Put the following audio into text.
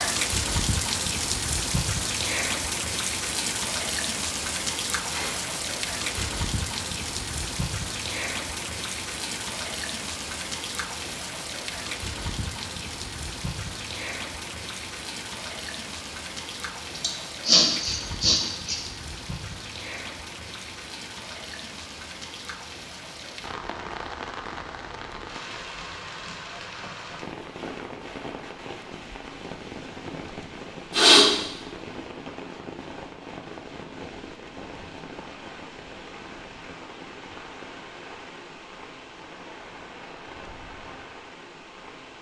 (no speech)